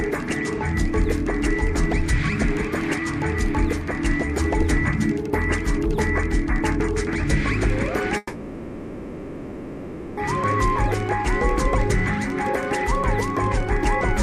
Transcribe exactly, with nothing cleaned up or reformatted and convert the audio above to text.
(no speech)